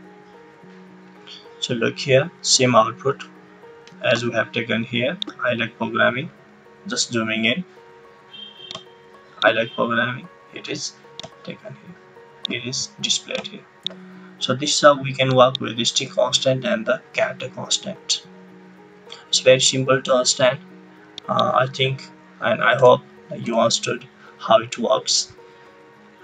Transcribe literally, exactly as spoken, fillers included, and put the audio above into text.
So look here, same output as we have taken here. I like programming, just zooming in. I like programming, it is taken here, it is displayed here. So this is how we can work with the string constant and the character constant. It's very simple to understand, uh, I think, and I hope you understood how it works.